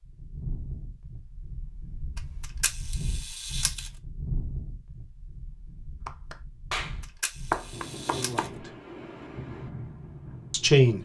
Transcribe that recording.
Chain.